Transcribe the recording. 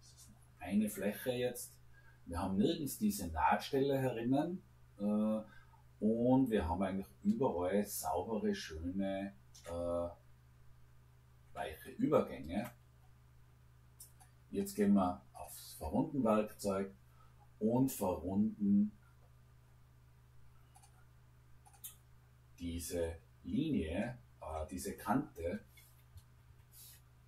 Das ist noch eine Fläche jetzt. Wir haben nirgends diese Nahtstelle herinnen und wir haben eigentlich überall saubere, schöne, weiche Übergänge. Jetzt gehen wir aufs Verrunden-Werkzeug und verrunden diese Linie, diese Kante